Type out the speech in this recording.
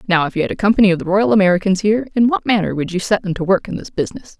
Now, if you had a company of the Royal Americans here, in what manner would you set them to work in this business?